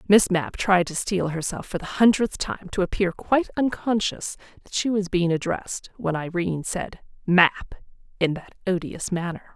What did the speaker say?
Miss Mapp tried to steel herself for the 100th time to appear quite unconscious that she was being addressed when Irene said "Mapp" in that odious manner.